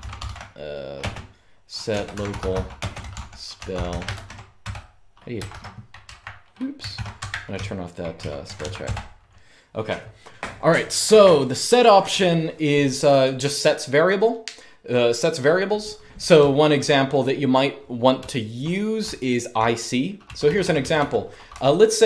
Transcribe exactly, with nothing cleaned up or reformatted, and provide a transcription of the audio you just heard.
uh, set local spell. How do you? Oops. I'm gonna turn off that uh, spell check. Okay. All right. So the set option is uh, just sets variable. Uh, sets variables. So one example that you might want to use is I C. So here's an example. Uh, let's say